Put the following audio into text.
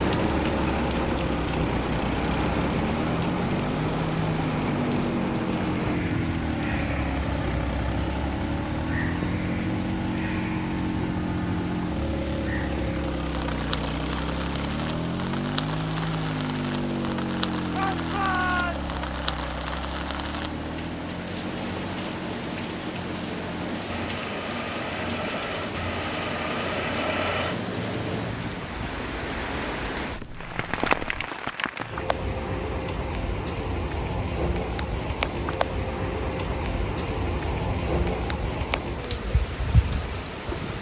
(no speech)